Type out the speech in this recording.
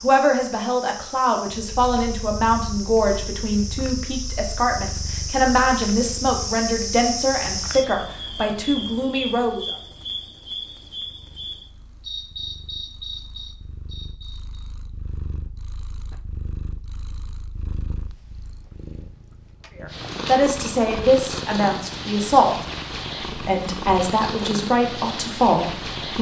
Whoever has beheld a cloud which has fallen into a mountain gorge between two peaked escarpments can imagine this smoke rendered denser and thicker by two gloomy rows. That is to say, this announced the assault, and as that which is right ought to fall,